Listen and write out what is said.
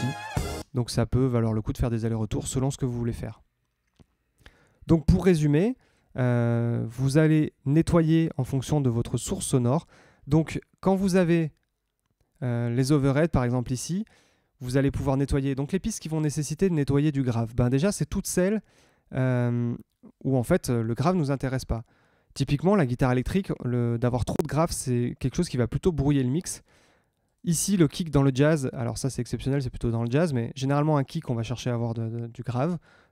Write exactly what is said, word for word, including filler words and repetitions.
Donc ça peut valoir le coup de faire des allers-retours selon ce que vous voulez faire. Donc pour résumer, euh, vous allez nettoyer en fonction de votre source sonore. Donc quand vous avez euh, les overheads par exemple ici, vous allez pouvoir nettoyer. Donc les pistes qui vont nécessiter de nettoyer du grave, ben déjà c'est toutes celles euh, où en fait le grave ne nous intéresse pas. Typiquement la guitare électrique, d'avoir trop de grave c'est quelque chose qui va plutôt brouiller le mix. Ici le kick dans le jazz, alors ça c'est exceptionnel, c'est plutôt dans le jazz, mais généralement un kick on va chercher à avoir de, de, du grave.